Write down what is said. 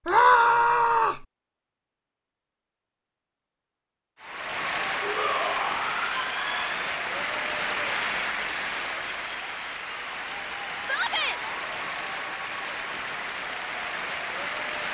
(no speech)